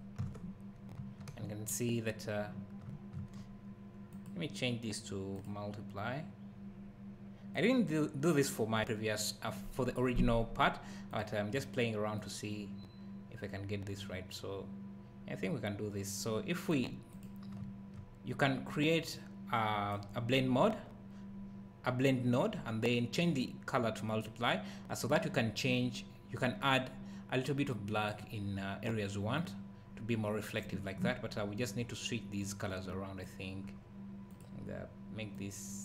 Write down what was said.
And you can see that let me change this to multiply. I didn't do this for my previous for the original part, but I'm just playing around to see if I can get this right. So I think we can do this. So if you can create a blend node, and then change the color to multiply, so that you can add a little bit of black in areas you want to be more reflective like that. But we just need to switch these colors around, I think. Make this